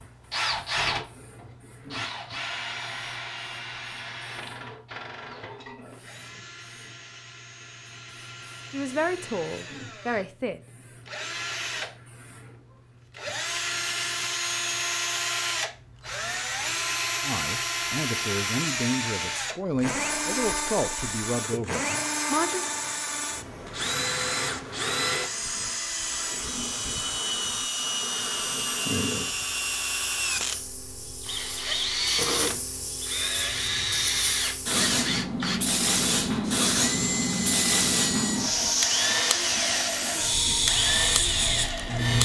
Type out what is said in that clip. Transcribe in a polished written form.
He was very tall, very thin. And if there is any danger of it spoiling, a little salt should be rubbed over it. Marjorie?